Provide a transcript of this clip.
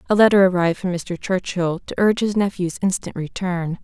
A letter arrived from Mr. Churchill to urge his nephew's instant return.